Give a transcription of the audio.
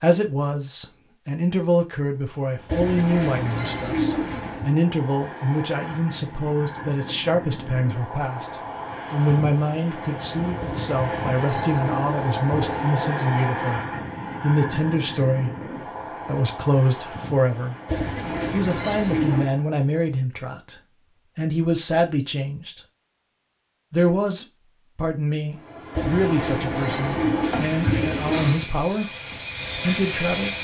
As it was, an interval occurred before I fully knew lightning distress, an interval in which I even supposed that its sharpest pangs were past, and when my mind could soothe itself by resting on all that was most innocent and beautiful, in the tender story that was closed forever. He was a fine-looking man when I married him, Trot, and he was sadly changed. There was, really such a person, and at all in his power? Hinted Traddles.